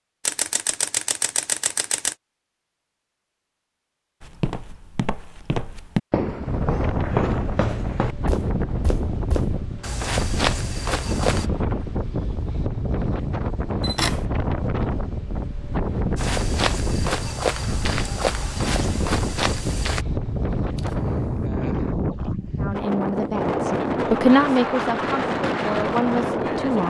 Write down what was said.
But could not make herself comfortable, for one was too long.